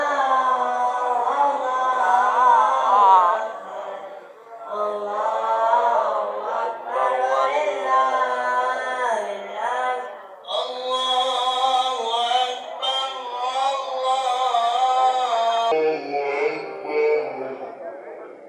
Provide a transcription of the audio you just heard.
(no speech)